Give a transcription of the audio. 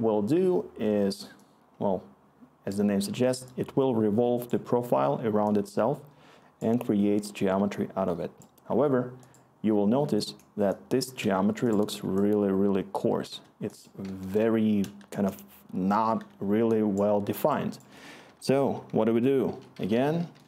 will do is, well, as the name suggests, it will revolve the profile around itself and creates geometry out of it. However, you will notice that this geometry looks really coarse. It's very kind of not really well defined. So what do? Again,